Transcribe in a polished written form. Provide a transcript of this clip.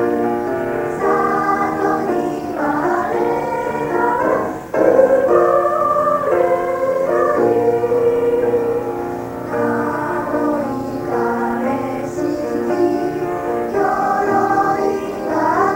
(no speech)